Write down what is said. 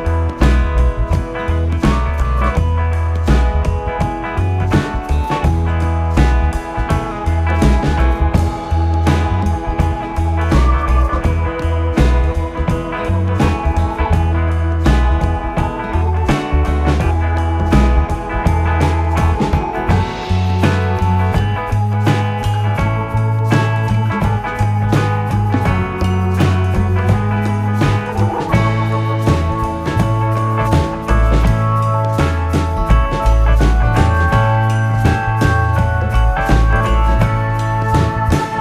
(no speech)